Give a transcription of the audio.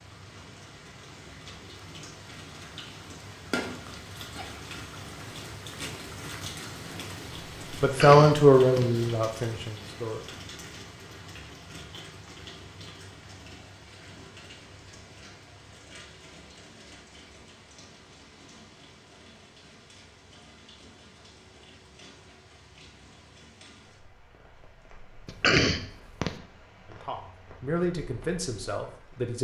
But fell into a reverie without finishing the story. Merely to convince himself that he's